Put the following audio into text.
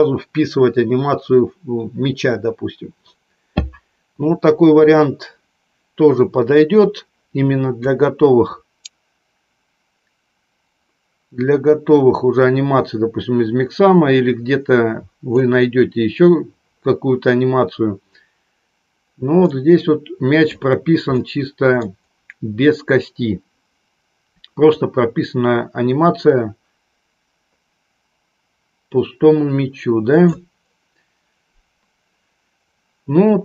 сразу вписывать анимацию мяча, допустим. Ну, такой вариант тоже подойдет именно для готовых уже анимаций, допустим, из Mixamo, или где-то вы найдете еще какую-то анимацию. Но вот здесь вот мяч прописан чисто без кости. Просто прописана анимация пустому мячу, да? Ну,